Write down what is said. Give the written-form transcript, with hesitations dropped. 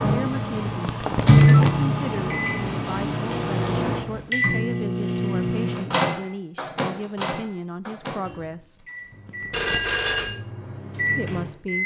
Dear Mackenzie, kindly consider the advisable that I should shortly pay a visit to our patient at Gleneesh and give an opinion on his progress. It must be